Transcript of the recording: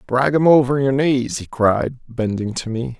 "Brag 'em over your knees," he cried, bending to me.